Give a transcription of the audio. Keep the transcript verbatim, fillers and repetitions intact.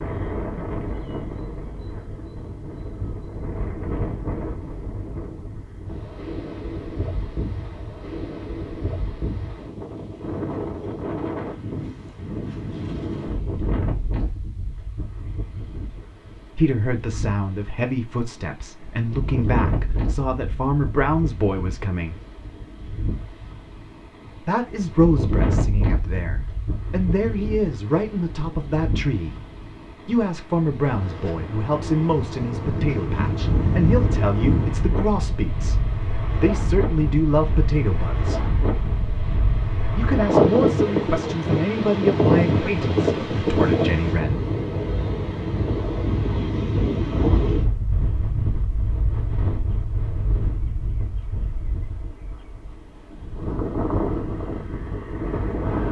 Peter heard the sound of heavy footsteps, and looking back, saw that Farmer Brown's boy was coming. "That is Rosebreast singing up there, and there he is, right in the top of that tree. You ask Farmer Brown's boy, who helps him most in his potato patch, and he'll tell you it's the grosbeaks. They certainly do love potato buds. You can ask more silly questions than anybody of my acquaintance," retorted Jenny Wren.